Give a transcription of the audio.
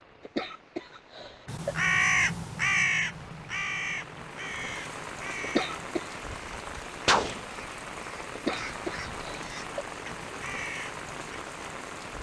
(no speech)